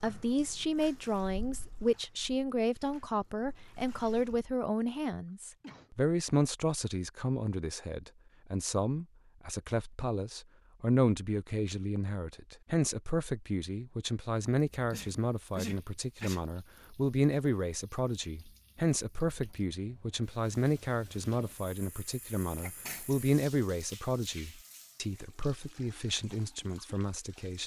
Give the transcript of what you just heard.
Of these she made drawings, which she engraved on copper and colored with her own hands. Various monstrosities come under this head, and some, as a cleft palate, are known to be occasionally inherited. Hence, a perfect beauty, which implies many characters modified in a particular manner, will be in every race a prodigy. Hence, a perfect beauty, which implies many characters modified in a particular manner, will be in every race a prodigy. Teeth are perfectly efficient instruments for mastication.